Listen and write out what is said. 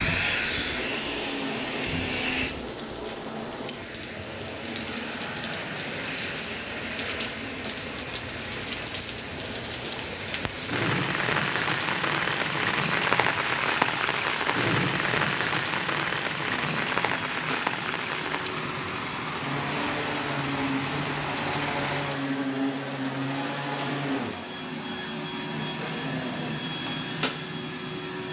(no speech)